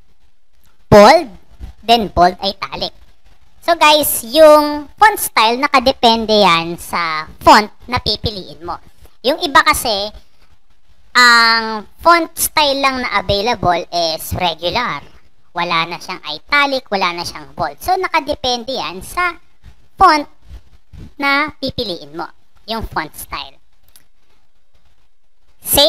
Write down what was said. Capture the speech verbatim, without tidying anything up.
bold, then bold italic. So guys, yung font style, nakadepende yan sa font na pipiliin mo. Yung iba kasi, ang font style lang na available is regular. Wala na siyang italic, wala na siyang bold. So, nakadepende yan sa font na pipiliin mo. Yung font style. Same